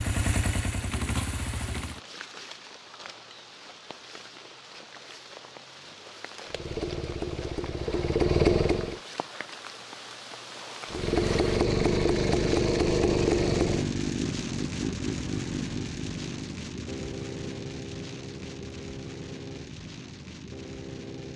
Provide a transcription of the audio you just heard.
(no speech)